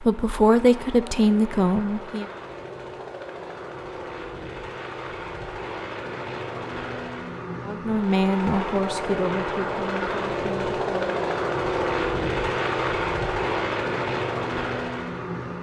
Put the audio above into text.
But before they could obtain the comb, no man nor horse could overtake them.